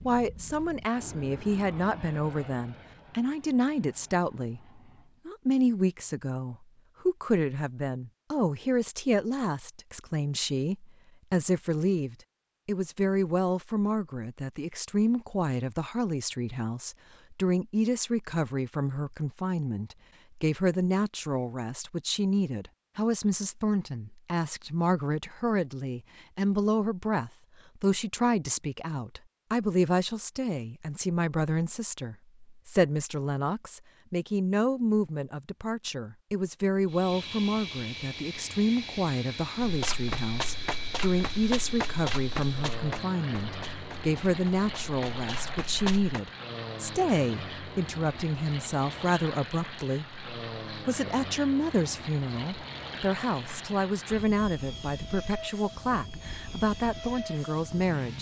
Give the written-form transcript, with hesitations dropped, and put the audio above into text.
Why, someone asked me if he had not been over them, and I denied it stoutly. Not many weeks ago. Who could it have been? "Oh, here is tea at last!" exclaimed she, as if relieved. It was very well for Margaret that the extreme quiet of the Harley Street house, during Edith's recovery from her confinement, gave her the natural rest which she needed. "How is Mrs. Thornton?" asked Margaret hurriedly and below her breath, though she tried to speak out. "I believe I shall stay and see my brother and sister," said Mr. Lennox, making no movement of departure. It was very well for Margaret that the extreme quiet of the Harley Street house, during Edith's recovery from her confinement, gave her the natural rest which she needed. "Stay!" interrupting himself rather abruptly. "Was it at your mother's funeral?" "Their house, till I was driven out of it by the perpetual clack about that Thornton girl's marriage.